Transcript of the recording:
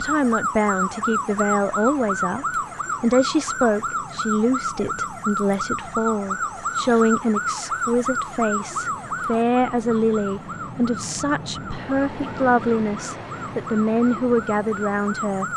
But I am not bound to keep the veil always up. And as she spoke, she loosed it and let it fall, showing an exquisite face, fair as a lily, and of such perfect loveliness that the men who were gathered round her